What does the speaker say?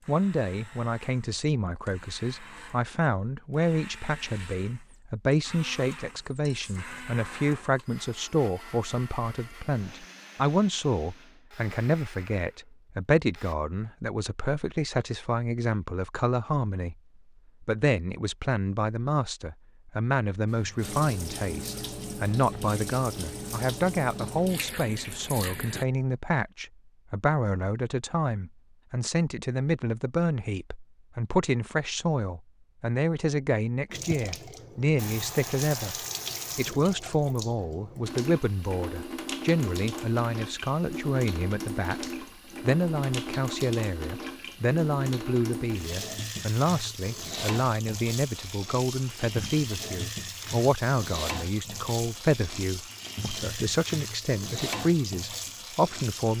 One day, when I came to see my crocuses, I found, where each patch had been, a basin-shaped excavation and a few fragments of stalk or some part of the plant. I once saw, and can never forget, a bedded garden that was a perfectly satisfying example of colour harmony. But then it was planned by the master, a man of the most refined taste, and not by the gardener. I have dug out the whole space of soil containing the patch, a barrow load at a time, and sent it to the middle of the burn heap, and put in fresh soil, and there it is again next year, nearly as thick as ever. Its worst form of all was the ribbon border, generally a line of scarlet geranium at the back, then a line of calceolaria, then a line of blue lobelia, and lastly a line of the inevitable golden feather feverfew, or what our gardener used to call featherfew, to such an extent that it freezes, often forming